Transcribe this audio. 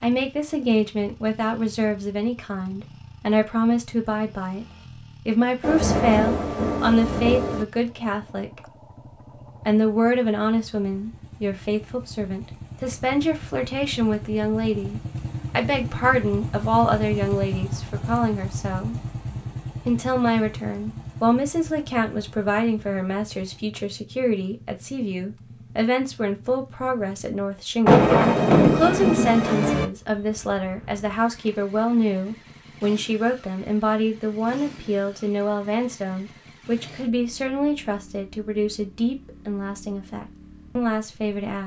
I make this engagement without reserves of any kind, and I promise to abide by it. If my proofs fail, on the faith of a good Catholic, and the word of an honest woman, your faithful servant. Suspend your flirtation with the young lady. I beg pardon of all other young ladies for calling her so, until my return. While Mrs. Lecount was providing for her master's future security at Seaview, events were in full progress at North Shingles. The closing sentences of this letter, as the housekeeper well knew when she wrote them, embodied the one appeal to Noel Vanstone which could be certainly trusted to produce a deep and lasting effect. One last favor to ask.